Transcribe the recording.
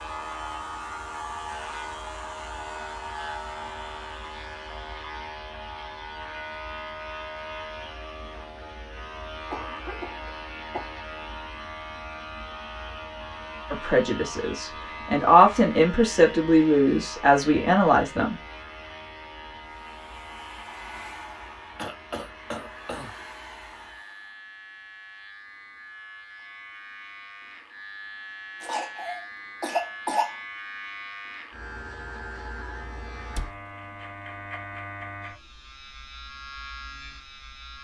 Or prejudices, and often imperceptibly lose as we analyze them.